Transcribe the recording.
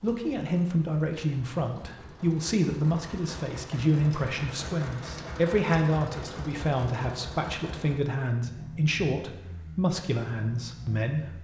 Looking at him from directly in front, you will see that the muscular's face gives you an impression of squareness. Every hand artist will be found to have spatulate-fingered hands, in short, muscular hands. Men,